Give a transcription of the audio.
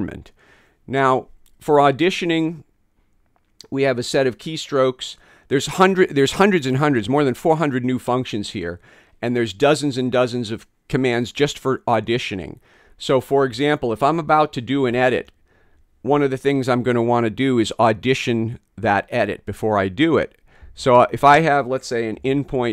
Now, for auditioning, we have a set of keystrokes. There's hundreds and hundreds, more than 400 new functions here, and there's dozens and dozens of commands just for auditioning. So, for example, if I'm about to do an edit, one of the things I'm going to want to do is audition that edit before I do it. So if I have, let's say, an in